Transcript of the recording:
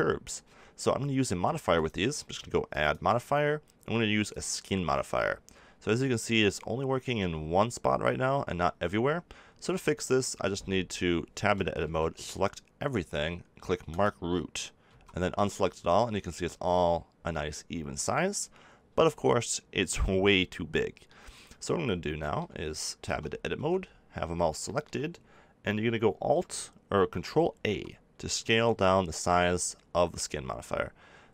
curbs. So I'm going to use a modifier with these. I'm just going to go add modifier. I'm going to use a skin modifier. So as you can see, it's only working in one spot right now and not everywhere. So to fix this, I just need to tab into edit mode, select everything, click mark root, and then unselect it all, and you can see it's all a nice even size. But of course, it's way too big. So what I'm going to do now is tab into edit mode, have them all selected, and you're going to go Alt or Control A to scale down the size of the skin modifier.